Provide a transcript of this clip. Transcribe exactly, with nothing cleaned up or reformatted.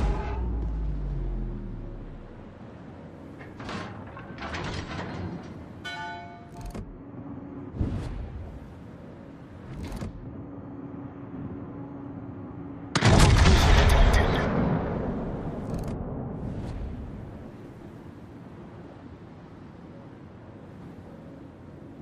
(no speech)